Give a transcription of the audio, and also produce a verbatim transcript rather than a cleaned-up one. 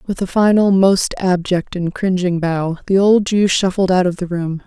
With a final, most abject and cringing bow, the old Jew shuffled out of the room.